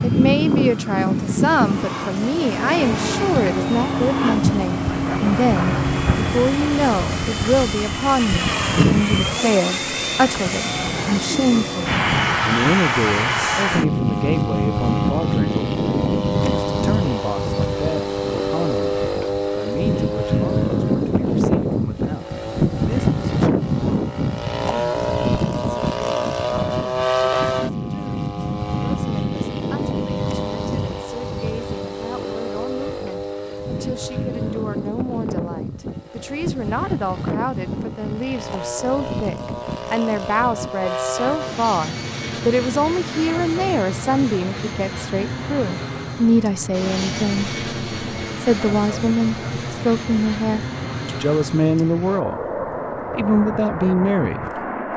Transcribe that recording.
It may be a trial to some, but for me, I am sure it is not worth mentioning. And then, before you know, it will be upon you, and you will fail, utterly and shamefully." An inner door, opening from the gateway upon the quadrangle, produced a turning box like that of a conduit, by means of which envelopes were to be received from without. In this position Rosamond was utterly enchanted, and stood gazing without word or movement, until she could endure no more delight. The trees were not at all crowded, but their leaves were so thick, and their boughs spread so far, that it was only here and there a sunbeam could get straight through. "Need I say anything?" said the wise woman, stroking her hair. "Most jealous man in the world, even without being married.